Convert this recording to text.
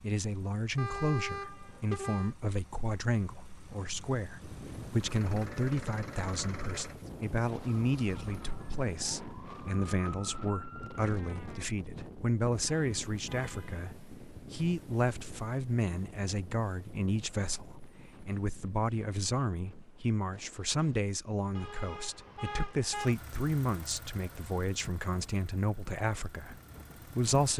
It is a large enclosure in the form of a quadrangle, or square, which can hold 35,000 persons. A battle immediately took place, and the Vandals were utterly defeated. When Belisarius reached Africa, he left 5 men as a guard in each vessel, and with the body of his army, he marched for some days along the coast. It took this fleet 3 months to make the voyage from Constantinople to Africa. It was also